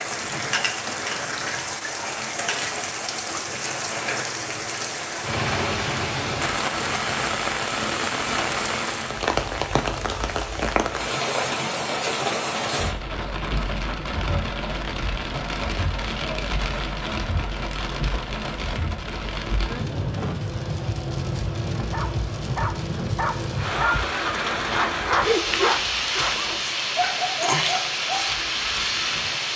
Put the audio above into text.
(no speech)